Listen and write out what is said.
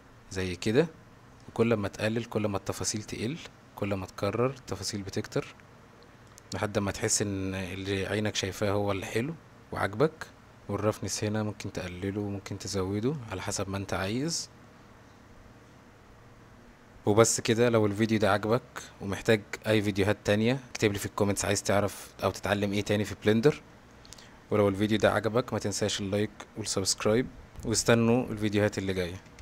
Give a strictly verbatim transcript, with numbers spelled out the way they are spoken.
زي كده، وكل ما تقلل كل ما التفاصيل تقل، كل ما تكرر التفاصيل بتكتر لحد ما تحس ان اللي عينك شايفاه هو اللي حلو وعجبك. والرفنس هنا ممكن تقلله وممكن تزوده على حسب ما انت عايز. وبس كده. لو الفيديو ده عجبك ومحتاج اي فيديوهات تانية اكتب لي في الكومنتس عايز تعرف او تتعلم ايه تاني في بلندر. ولو الفيديو ده عجبك ما تنساش اللايك والسبسكرايب، واستنوا الفيديوهات اللي جايه.